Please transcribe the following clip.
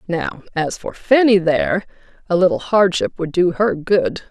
Now, as for Fanny there, a little hardship would do her good.